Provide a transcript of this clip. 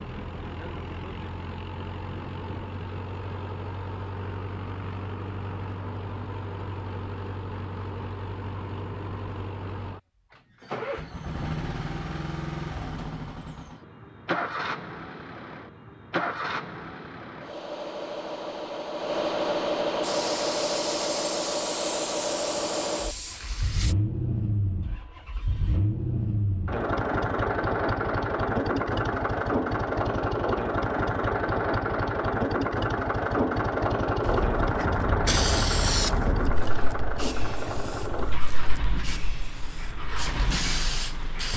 (no speech)